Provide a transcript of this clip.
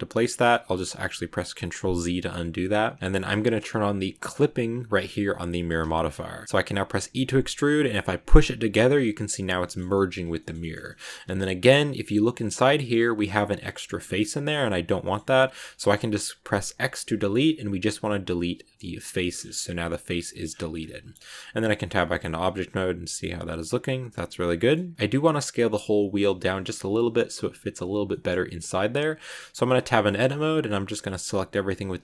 to place that. I'll just actually press Ctrl-Z to undo that. And then I'm going to turn on the clipping right here on the mirror modifier. So I can now press E to extrude, and if I push it together, you can see now it's merging with the mirror. And then again, if you look inside here, we have an extra face in there, and I don't want that. So I can just press X to delete, and we just want to delete the faces. So now the face is deleted. And then I can tab back into object mode and see how that is looking. That's really good. I do want to scale the whole wheel down just a little bit so it fits a little bit better inside there. So I'm going to tab in edit mode, and I'm just going to select everything with